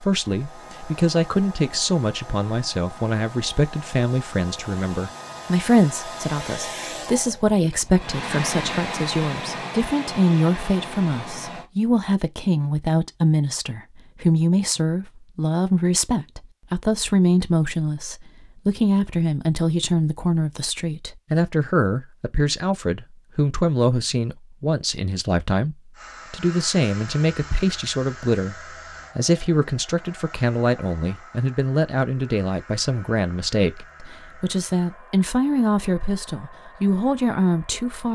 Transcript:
Firstly, because I couldn't take so much upon myself when I have respected family friends to remember. My friends, said Athos, this is what I expected from such hearts as yours. Different in your fate from us, you will have a king without a minister, whom you may serve, love, and respect. Athos remained motionless, looking after him until he turned the corner of the street. And after her appears Alfred, whom Twemlow has seen once in his lifetime, to do the same and to make a pasty sort of glitter, as if he were constructed for candlelight only, and had been let out into daylight by some grand mistake. Which is that, in firing off your pistol, you hold your arm too far